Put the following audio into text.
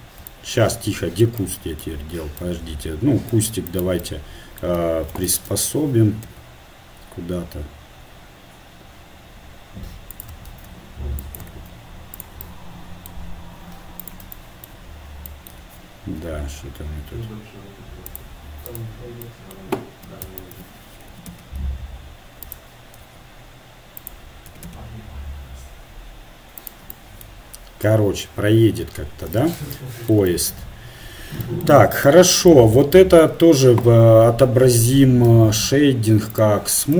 Сейчас, тихо, где куст я теперь делал? Подождите. Ну, кустик давайте приспособим куда-то. Да, что-то мне тут. Короче, проедет как-то, да, поезд. Так, хорошо. Вот это тоже отобразим шейдинг как смог.